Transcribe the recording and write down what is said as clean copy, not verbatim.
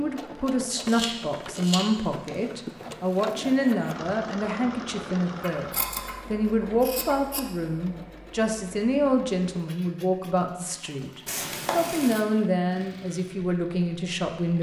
would put a snuff box in one pocket, a watch in another, and a handkerchief in a third. Then he would walk about the room, just as any old gentleman would walk about the street, stopping now and then as if he were looking into shop windows.